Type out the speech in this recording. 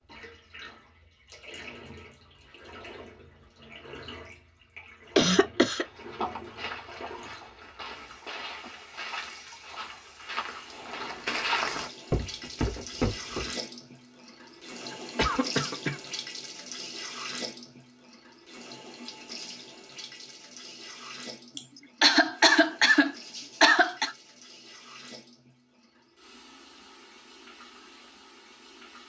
(no speech)